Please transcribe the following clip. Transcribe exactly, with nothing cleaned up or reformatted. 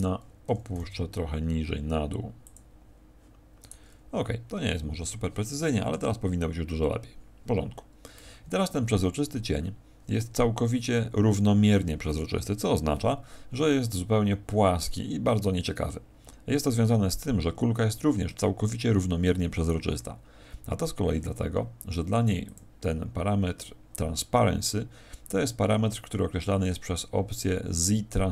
no, opuszczę trochę niżej na dół. Ok, to nie jest może super precyzyjnie, ale teraz powinno być już dużo lepiej. W porządku. I teraz ten przezroczysty cień jest całkowicie równomiernie przezroczysty, co oznacza, że jest zupełnie płaski i bardzo nieciekawy. Jest to związane z tym, że kulka jest również całkowicie równomiernie przezroczysta. A to z kolei dlatego, że dla niej ten parametr transparency to jest parametr, który określany jest przez opcję Z